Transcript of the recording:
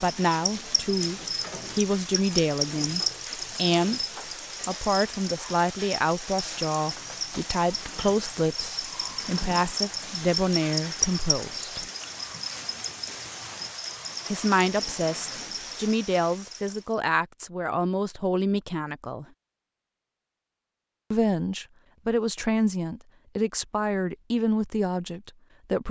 But now, too, he was Jimmie Dale again, and, apart from the slightly outthrust jaw, the tight closed lips, impassive, debonair, composed. His mind obsessed, Jimmie Dale's physical acts were almost wholly mechanical. Revenge, but it was transient. It expired even with the object that